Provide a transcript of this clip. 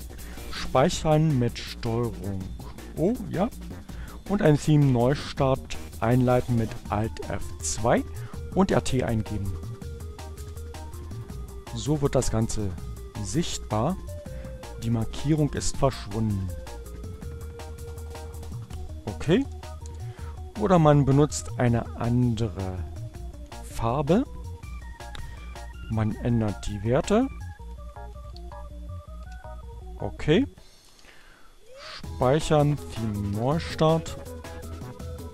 Speichern mit Steuerung O, ja. Und ein Theme Neustart einleiten mit Alt F2 und RT eingeben. So wird das Ganze sichtbar. Die Markierung ist verschwunden. Okay. Oder man benutzt eine andere Farbe. Man ändert die Werte. Okay. Speichern, Theme Neustart.